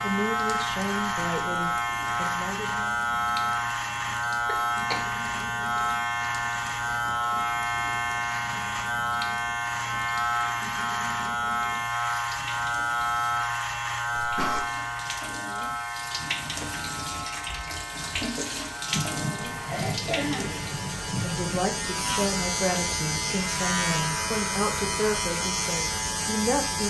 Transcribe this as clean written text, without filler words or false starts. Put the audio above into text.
The moon was shining brightly, as light as night. I would like to extend my gratitude since I know. Point out to Serapis and say, enough